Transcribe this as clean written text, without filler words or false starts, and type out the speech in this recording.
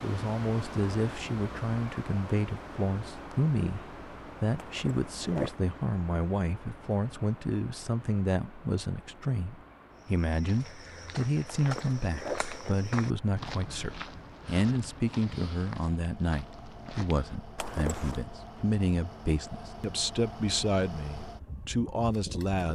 It was almost as if she were trying to convey to Florence through me that she would seriously harm my wife if Florence went to something that was an extreme. He imagined that he had seen her come back, but he was not quite certain. And in speaking to her on that night, he wasn't, I am convinced, committing a baseness. Stepped beside me, two honest lads